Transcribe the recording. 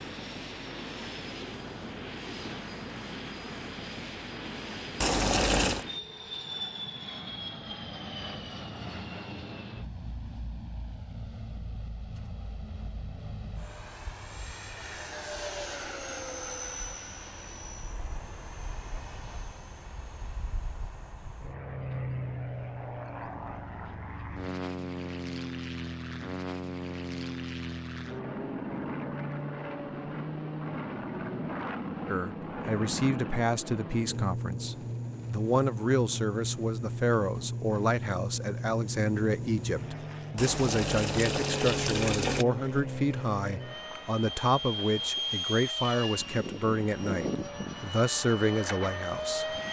I received a pass to the peace conference. The one of real service was the Pharos, or lighthouse, at Alexandria, Egypt. This was a gigantic structure more than 400 feet high, on the top of which a great fire was kept burning at night, thus serving as a lighthouse.